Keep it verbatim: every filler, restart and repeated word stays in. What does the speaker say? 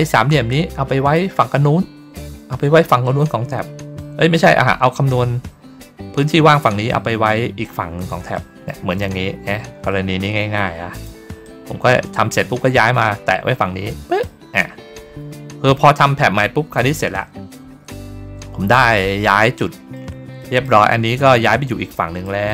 สามเหลี่ยมนี้เอาไปไว้ฝั่งกันนู้นเอาไปไว้ฝั่งกันนู้นของแท็บเอ้ยไม่ใช่อ่ะเอาคำนวณพื้นที่ว่างฝั่งนี้เอาไปไว้อีกฝั่งของแท็บเนี่ยเหมือนอย่างนี้นะกรณีนี้ง่ายๆอ่ะผมก็ทำเสร็จปุ๊บก็ย้ายมาแตะไว้ฝั่งนี้ปึ๊บอ่ะคือพอทำแท็บใหม่ปุ๊บคราวนี้เสร็จแล้วผมได้ย้ายจุดเรียบร้อยอันนี้ก็ย้ายไปอยู่อีกฝั่งหนึ่งแล้ว